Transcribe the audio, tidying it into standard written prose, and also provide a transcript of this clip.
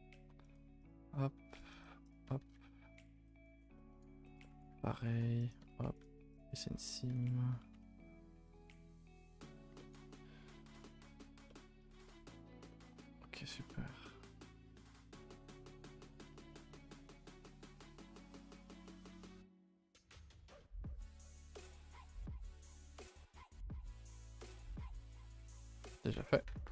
Hop, hop. Pareil, hop. Et c'est une sim. Ok, super. Déjà fait.